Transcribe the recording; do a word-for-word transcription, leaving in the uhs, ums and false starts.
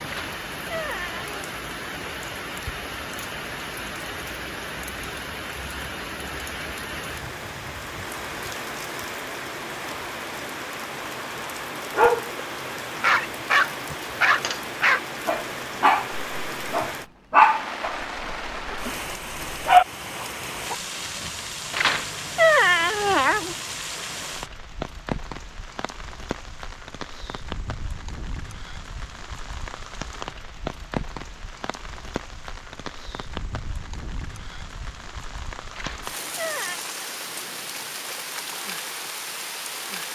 (no speech)